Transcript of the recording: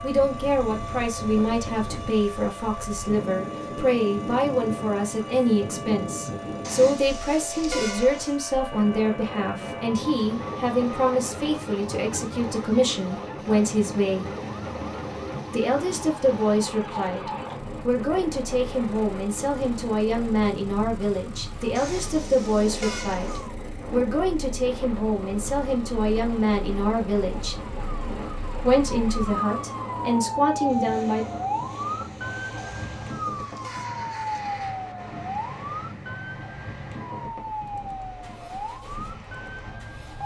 We don't care what price we might have to pay for a fox's liver. Pray, buy one for us at any expense." So they pressed him to exert himself on their behalf, and he, having promised faithfully to execute the commission, went his way. The eldest of the boys replied, "We're going to take him home and sell him to a young man in our village." The eldest of the boys replied, "We're going to take him home and sell him to a young man in our village." Went into the hut, and squatting down by